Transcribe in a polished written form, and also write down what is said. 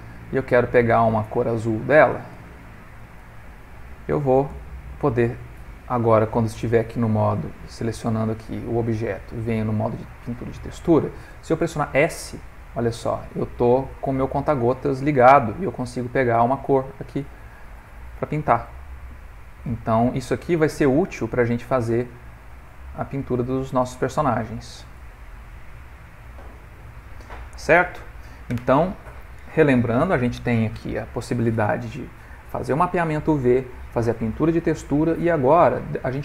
e eu quero pegar uma cor azul dela, eu vou poder, agora quando estiver aqui no modo, selecionando aqui o objeto, venho no modo de pintura de textura, se eu pressionar S, olha só, eu estou com o meu conta-gotas ligado e eu consigo pegar uma cor aqui para pintar. Então isso aqui vai ser útil para a gente fazer a pintura dos nossos personagens. Certo? Então, relembrando, a gente tem aqui a possibilidade de fazer o mapeamento UV, fazer a pintura de textura e agora a gente